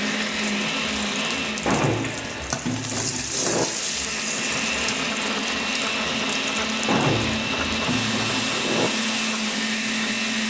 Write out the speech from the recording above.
(no speech)